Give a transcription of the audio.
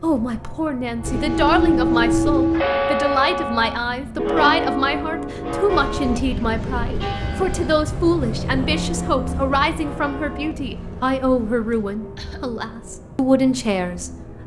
Oh, my poor Nancy, the darling of my soul, the delight of my eyes, the pride of my heart, too much indeed my pride. For to those foolish, ambitious hopes arising from her beauty, I owe her ruin, alas. Wooden chairs.